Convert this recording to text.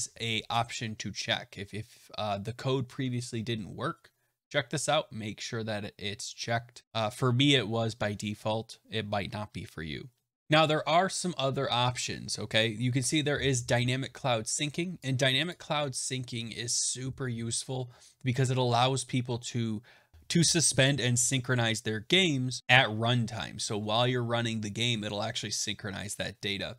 a option to check. If the code previously didn't work, check this out. Make sure that it's checked. For me, it was by default. It might not be for you. Now, there are some other options, okay? You can see there is dynamic cloud syncing, and dynamic cloud syncing is super useful because it allows people to suspend and synchronize their games at runtime. So while you're running the game, it'll actually synchronize that data.